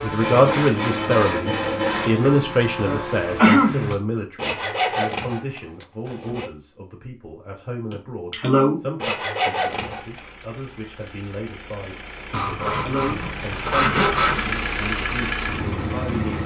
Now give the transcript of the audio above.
With regard to religious ceremonies, the administration of affairs is civil and military, and the condition of all orders of the people at home and abroad. Hello. Some practices, others which have been laid aside. Hello.